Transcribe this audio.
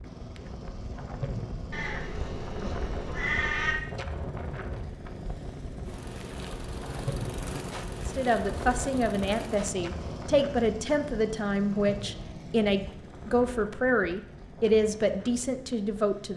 Instead of the fussing of an Aunt Bessie, take but 1/10 of the time which, in a gopher prairie, it is but decent to devote to